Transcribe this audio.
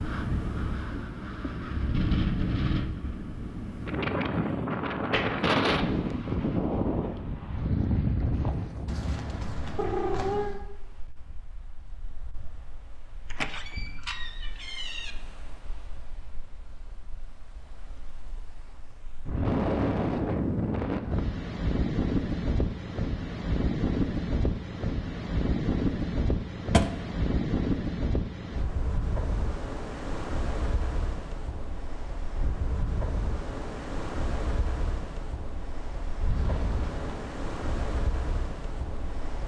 (no speech)